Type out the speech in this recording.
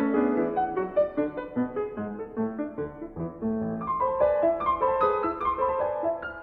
(no speech)